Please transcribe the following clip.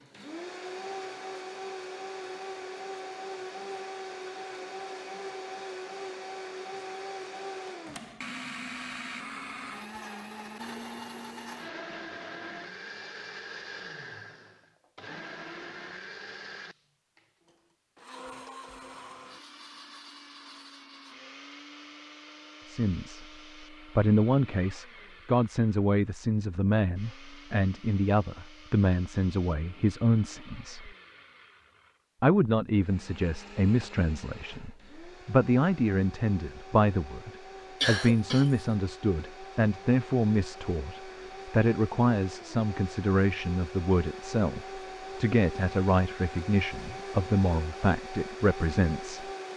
Sins. But in the one case, God sends away the sins of the man, and in the other, the man sends away his own sins. I would not even suggest a mistranslation, but the idea intended by the word has been so misunderstood and therefore mistaught that it requires some consideration of the word itself to get at a right recognition of the moral fact it represents.